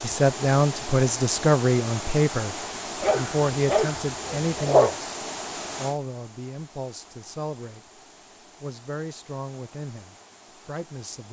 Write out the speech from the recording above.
He sat down to put his discovery on paper before he attempted anything else, although the impulse to celebrate was very strong within him. Brightness of